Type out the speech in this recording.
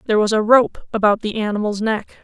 There was a rope about the animal's neck.